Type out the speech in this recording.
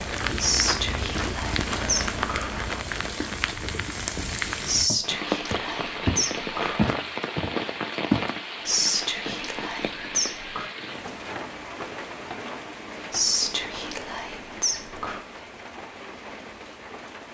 Streetlights.